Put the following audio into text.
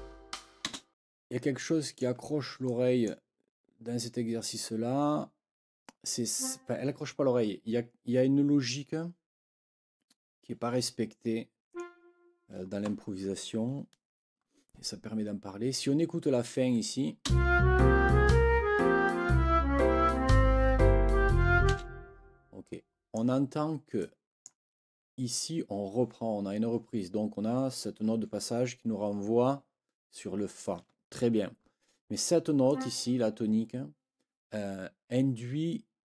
il y a quelque chose qui accroche l'oreille dans cet exercice-là. Elle accroche pas l'oreille. Il y a une logique qui n'est pas respectée dans l'improvisation. Et ça permet d'en parler. Si on écoute la fin ici, ok, on entend que ici on reprend, on a une reprise, donc on a cette note de passage qui nous renvoie sur le Fa. Très bien. Mais cette note ici, la tonique, induit